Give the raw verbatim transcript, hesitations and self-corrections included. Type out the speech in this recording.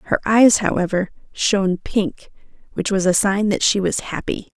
Her eyes, however, shone pink, which was a sign that she was happy.